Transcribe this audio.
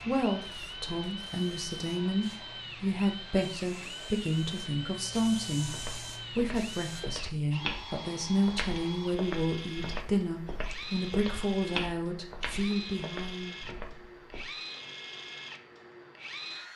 Well, Tom and Mr. Damon, you had better begin to think of starting. We've had breakfast here, but there's no telling where we will eat dinner. When a brick falls out, feel behind.